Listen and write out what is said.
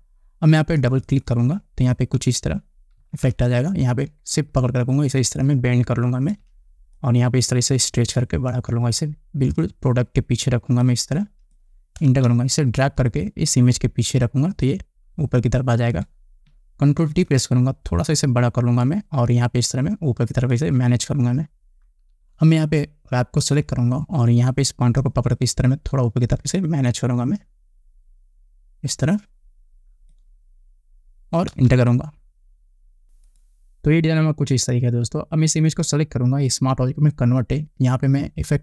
अब मैं यहाँ पे डबल क्लिक करूँगा तो यहाँ पे कुछ इस तरह इफेक्ट आ जाएगा। यहाँ पे सिर्फ पकड़ कर रखूँगा, इसे इस तरह मैं बेंड कर लूँगा मैं, और यहाँ पे इस तरह से स्ट्रेच करके बड़ा कर लूँगा। इसे बिल्कुल प्रोडक्ट के पीछे रखूँगा मैं, इस तरह इंटर करूँगा, इसे ड्रैग करके इस इमेज के पीछे रखूँगा तो ये ऊपर की तरफ आ जाएगा। कंट्रोल टी प्रेस करूँगा, थोड़ा सा इसे बड़ा कर लूँगा मैं, और यहाँ पे इस तरह मैं ऊपर की तरफ इसे मैनेज करूँगा मैं। अब मैं यहाँ पे रैप को सेलेक्ट करूँगा और यहाँ पे इस पॉइंटर को पकड़ के इस तरह मैं थोड़ा ऊपर की तरफ इसे मैनेज करूँगा मैं, इस तरह, और इंटर करूँगा। तो ये डिजाइन में कुछ इस तरीके है दोस्तों। अब मैं इस इमेज को सेलेक्ट करूँगा, ये स्मार्ट ऑब्जेक्ट में कन्वर्ट है, यहाँ पे मैं इफेक्ट